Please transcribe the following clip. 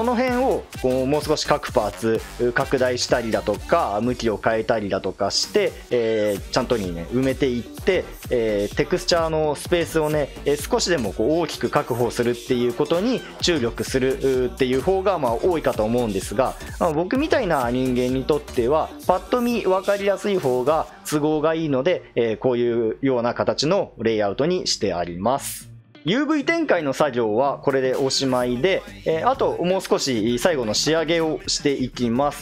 この辺をこうもう少し各パーツ拡大したりだとか向きを変えたりだとかして、ちゃんとにね埋めていって、テクスチャーのスペースをね少しでもこう大きく確保するっていうことに注力するっていう方が多いかと思うんですが、僕みたいな人間にとってはパッと見分かりやすい方が都合がいいので、こういうような形のレイアウトにしてあります。UV 展開の作業はこれでおしまいで、あともう少し最後の仕上げをしていきます。